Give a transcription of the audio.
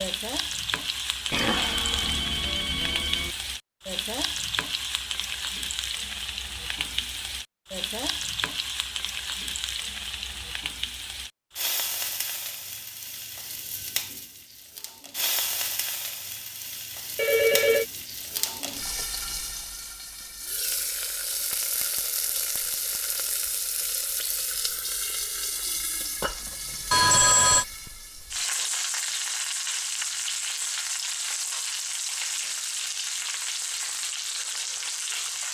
(no speech)